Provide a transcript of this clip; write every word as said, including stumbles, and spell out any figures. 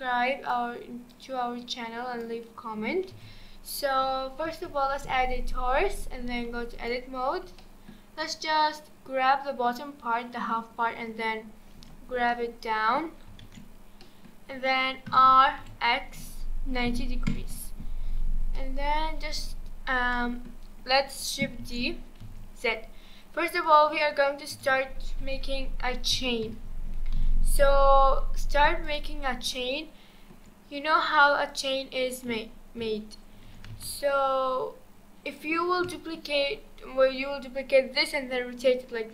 subscribe our to our channel and leave a comment. So first of all, let's edit horse and then go to edit mode. Let's just grab the bottom part, the half part, and then grab it down, and then R X ninety degrees, and then just um, let's shift D Z. First of all, we are going to start making a chain. So start making a chain. You know how a chain is made made. So if you will duplicate, well, you will duplicate this and then rotate it like